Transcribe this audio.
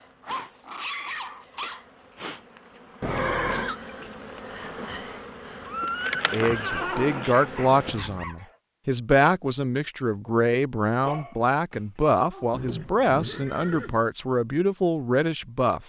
Eggs with big dark blotches on them. His back was a mixture of gray, brown, black, and buff, while his breasts and underparts were a beautiful reddish buff.